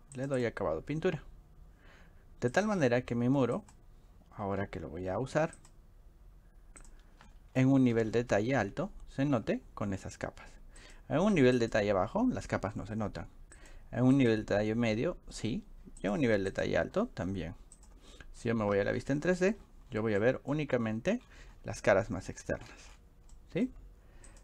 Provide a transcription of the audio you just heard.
Le doy acabado pintura. De tal manera que mi muro, ahora que lo voy a usar, en un nivel de detalle alto se note con esas capas. En un nivel de detalle bajo las capas no se notan. En un nivel de detalle medio sí, y en un nivel de detalle alto también. Si yo me voy a la vista en 3D, yo voy a ver únicamente las caras más externas, ¿sí?